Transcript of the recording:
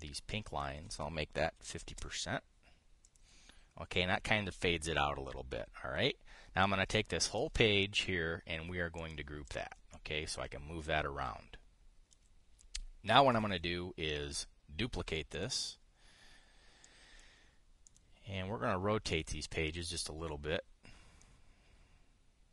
these pink lines. I'll make that 50%. Okay, and that kind of fades it out a little bit. All right. Now I'm going to take this whole page here and we are going to group that. Okay, so I can move that around. Now what I'm going to do is duplicate this. And we're going to rotate these pages just a little bit.